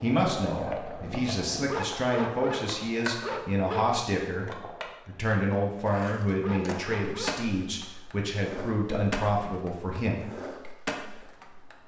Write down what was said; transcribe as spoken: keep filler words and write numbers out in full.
He must know. If he's as slick as Striding Folks as he is, you know, Hosticker, returned an old farmer who had made a trade of steeds which had proved unprofitable for him.